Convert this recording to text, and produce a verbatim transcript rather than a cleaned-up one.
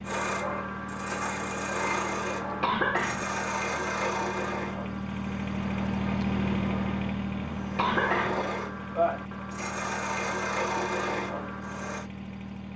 Bye.